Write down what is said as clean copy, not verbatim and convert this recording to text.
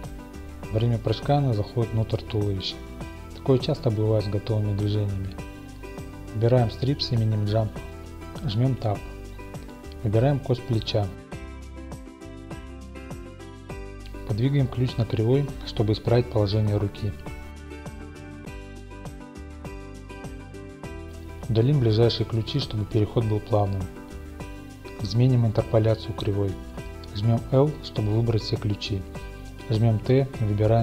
Время прыжка она заходит внутрь туловища. Такое часто бывает с готовыми движениями. Выбираем стрип с именем Jump. Жмем Tab. Выбираем кость плеча. Подвигаем ключ на кривой, чтобы исправить положение руки. Удалим ближайшие ключи, чтобы переход был плавным. Изменим интерполяцию кривой. Жмем L, чтобы выбрать все ключи. Жмем T и выбираем